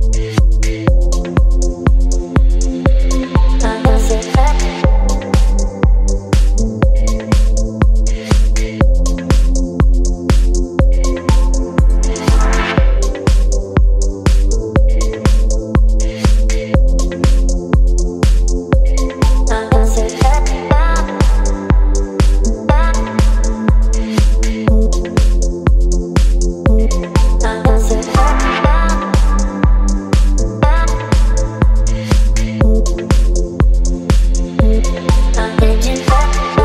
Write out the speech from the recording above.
(no speech)